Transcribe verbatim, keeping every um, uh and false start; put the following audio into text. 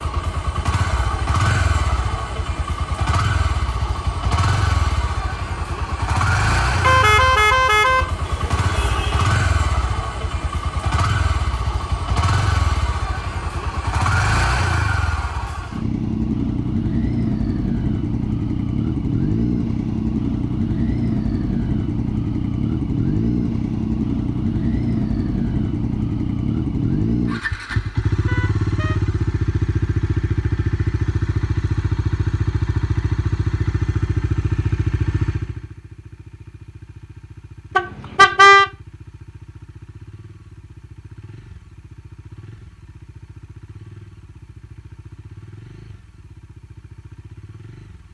(no speech)